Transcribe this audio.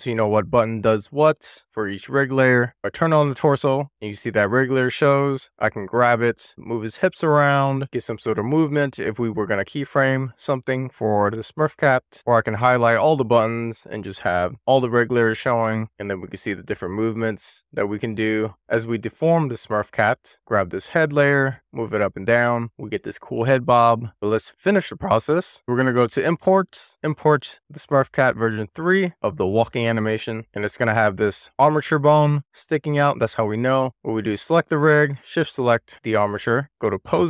So you know what button does what for each rig layer. I turn on the torso, and you see that rig layer shows. I can grab it, move his hips around, get some sort of movement if we were going to keyframe something for the Smurf cat. Or I can highlight all the buttons and just have all the rig layers showing, and then we can see the different movements that we can do. As we deform the Smurf cat, grab this head layer, move it up and down, we get this cool head bob. But let's finish the process. We're going to go to import the Smurf cat version 3 of the walking animation, and it's going to have this armature bone sticking out. That's how we know. What we do is select the rig, shift select the armature, go to pose